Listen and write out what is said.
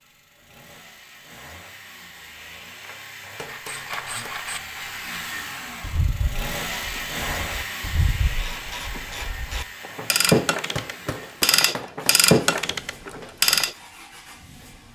(no speech)